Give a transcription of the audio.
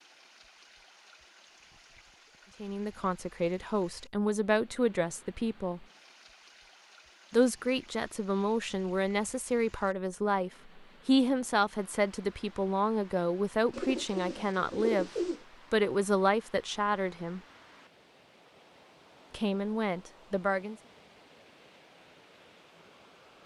containing the consecrated host, and was about to address the people. Those great jets of emotion were a necessary part of his life. He himself had said to the people long ago, "Without preaching I cannot live," but it was a life that shattered him. Came and went, the bargains